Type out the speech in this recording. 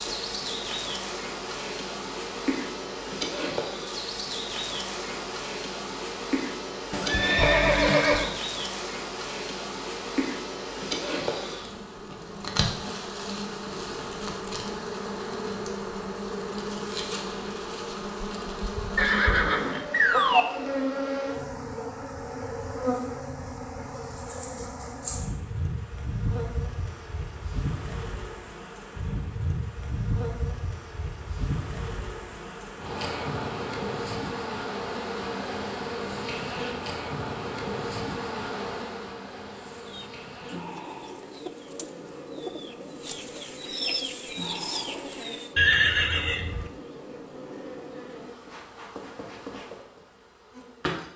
(no speech)